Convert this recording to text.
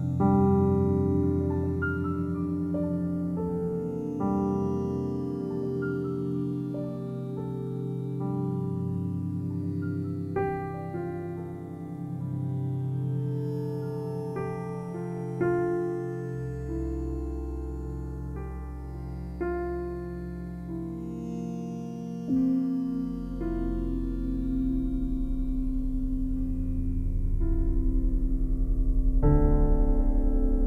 (no speech)